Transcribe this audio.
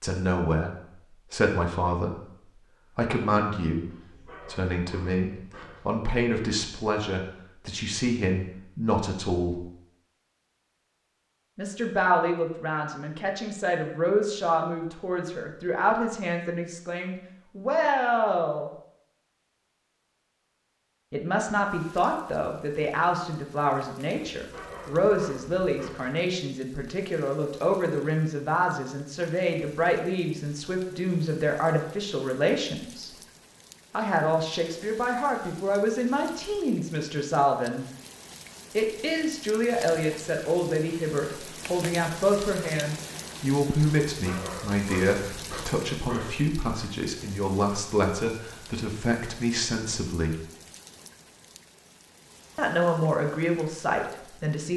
"To nowhere," said my father. "I command you," turning to me, "on pain of displeasure, that you see him not at all." Mr. Bowley looked round him, and catching sight of Rose Shaw moved towards her, threw out his hands and exclaimed, "Well!" It must not be thought, though, that they ousted the flowers of nature. Roses, lilies, carnations in particular looked over the rims of vases and surveyed the bright leaves and swift dooms of their artificial relations. "I had all Shakespeare by heart before I was in my teens, Mr. Salvin." "It is Julia Eliot," said old Lady Hibbert, holding out both her hands. "You will permit me, my dear, to touch upon a few passages in your last letter that affect me sensibly." I do not know a more agreeable sight than to see